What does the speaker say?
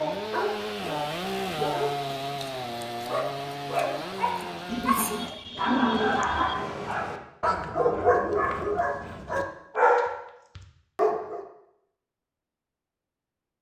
(no speech)